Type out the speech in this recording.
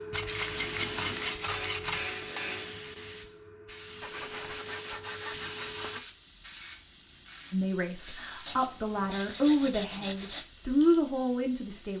And they raced up the ladder, over the hay, through the hole into the stable.